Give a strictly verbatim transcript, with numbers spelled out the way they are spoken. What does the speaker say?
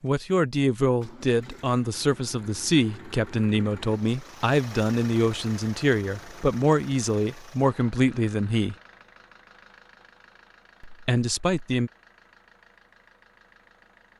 What your D'Ivril did on the surface of the sea, Captain Nemo told me, I've done in the ocean's interior, but more easily, more completely than he. And despite the